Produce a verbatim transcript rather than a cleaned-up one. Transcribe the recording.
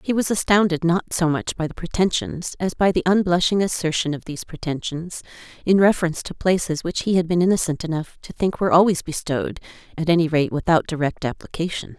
He was astounded not so much by the pretensions as by the unblushing assertion of these pretensions in reference to places which he had been innocent enough to think were always bestowed, at any rate without direct application.